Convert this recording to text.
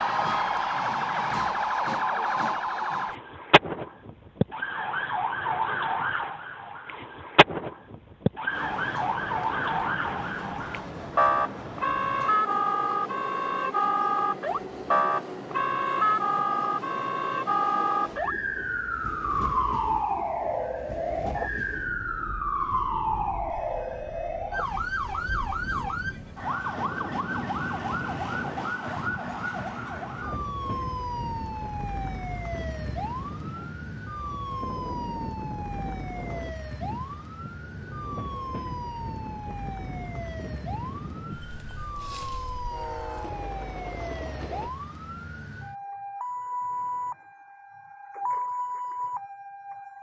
(no speech)